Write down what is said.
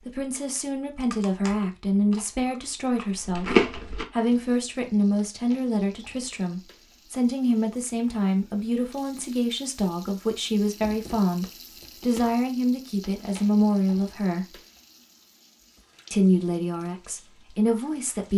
The princess soon repented of her act, and in despair destroyed herself, having first written a most tender letter to Tristram, sending him at the same time a beautiful and sagacious dog of which she was very fond, desiring him to keep it as a memorial of her. Continued Lady Aurex, in a voice that